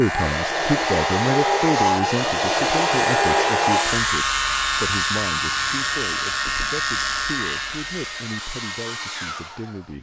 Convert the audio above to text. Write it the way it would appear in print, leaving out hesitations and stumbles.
Thomas together made a further resented the supposed efforts of the apprentice, but his mind was too full of suspected fear to admit any petty delicacies of dignity.